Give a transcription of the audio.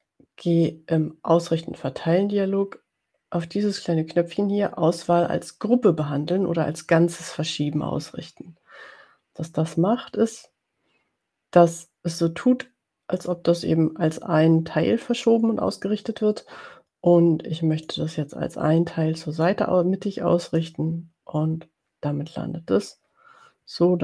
Geh im Ausrichten verteilen Dialog auf dieses kleine Knöpfchen hier Auswahl als Gruppe behandeln oder als Ganzes verschieben ausrichten. Was das macht, ist, dass es so tut, als ob das eben als ein Teil verschoben und ausgerichtet wird. Und ich möchte das jetzt als ein Teil zur Seite mittig ausrichten und damit landet es so,